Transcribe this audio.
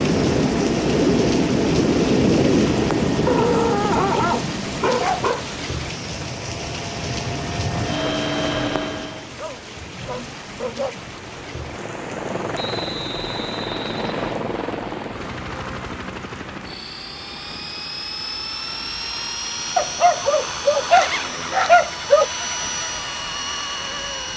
(no speech)